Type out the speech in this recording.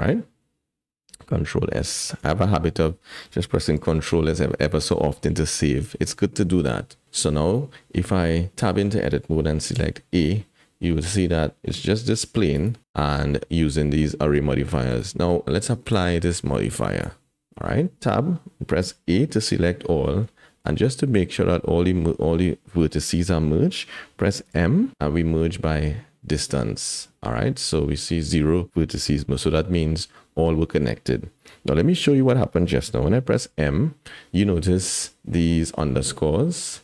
right? Control S. I have a habit of just pressing Control S ever so often to save. It's good to do that. So now if I tab into edit mode and select A, you will see that it's just displaying and using these array modifiers. Now let's apply this modifier. All right, tab, press A to select all, and just to make sure that all the vertices are merged, press M and we merge by distance. All right, so we see 0 vertices, so that means all were connected. Now let me show you what happened just now. When I press M, you notice these underscores